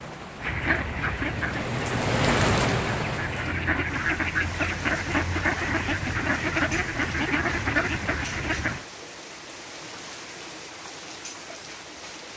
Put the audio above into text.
(no speech)